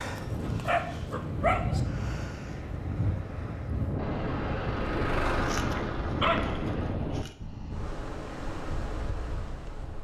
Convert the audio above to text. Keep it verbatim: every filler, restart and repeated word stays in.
(no speech)